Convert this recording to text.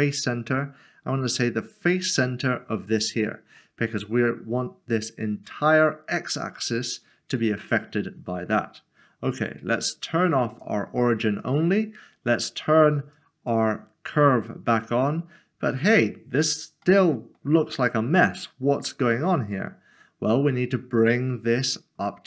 face center. I want to say the face center of this here, because we want this entire x-axis to be affected by that. Okay, let's turn off our origin only. Let's turn our curve back on. But hey, this still looks like a mess. What's going on here? Well, we need to bring this up